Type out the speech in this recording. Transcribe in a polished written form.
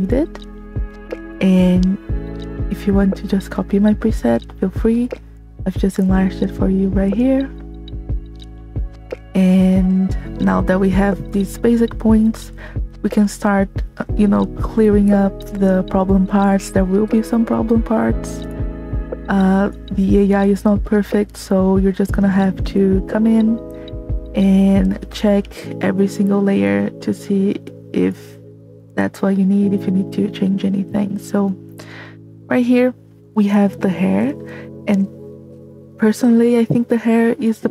it. And if you want to just copy my preset, feel free. I've just enlarged it for you right here. And now that we have these basic points, we can start, you know, clearing up the problem parts. There will be some problem parts. The AI is not perfect, so you're just gonna have to come in and check every single layer to see if that's what you need, if you need to change anything. So right here we have the hair, and personally I think the hair is the